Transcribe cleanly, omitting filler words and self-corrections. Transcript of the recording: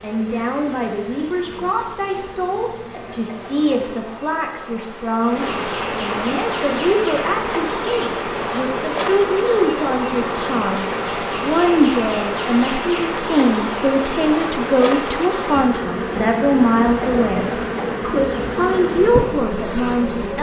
And down by the weaver's croft I stole, to see if the flax were sprung, and met the weaver at his gate, with the good news on his tongue. One day a messenger came for the tailor to go to a farmhouse several miles away. Could find no word that rhymed with